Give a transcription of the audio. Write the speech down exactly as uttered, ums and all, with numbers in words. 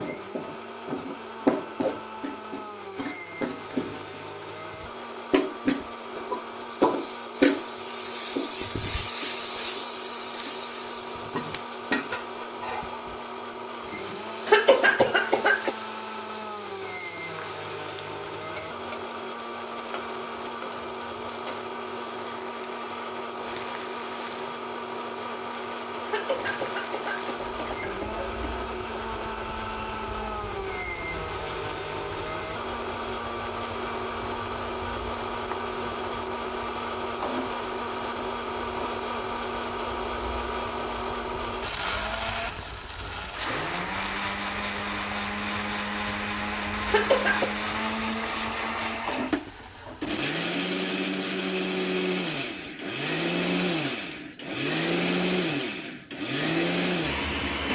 (no speech)